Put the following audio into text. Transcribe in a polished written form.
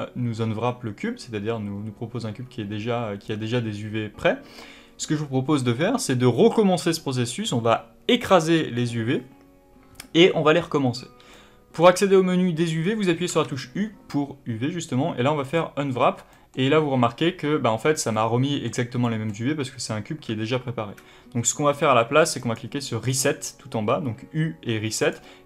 nous unwrap le cube, c'est-à-dire nous propose un cube qui a déjà des UV prêts. Ce que je vous propose de faire, c'est de recommencer ce processus. On va écraser les UV et on va les recommencer. Pour accéder au menu des UV, vous appuyez sur la touche U pour UV justement, et là on va faire unwrap. Et là vous remarquez que en fait ça m'a remis exactement les mêmes UV parce que c'est un cube qui est déjà préparé. Donc ce qu'on va faire à la place, c'est qu'on va cliquer sur Reset tout en bas, donc U et Reset,